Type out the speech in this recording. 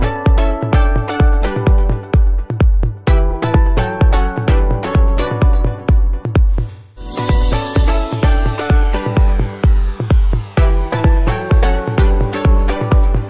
(no speech)